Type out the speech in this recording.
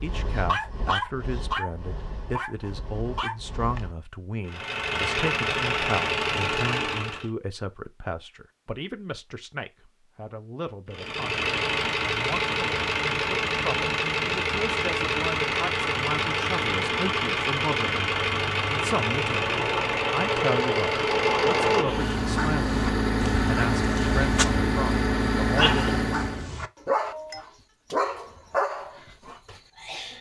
Each calf, after it is branded, if it is old and strong enough to wean, is taken from the cow and turned into a separate pasture. But even Mr. Snake had a little bit of confidence, and once in trouble. The first desert where the types of mighty travelers hate from bothering me. Some little. I tell you what, let's go over to the Smiling and ask our friends on the front of all the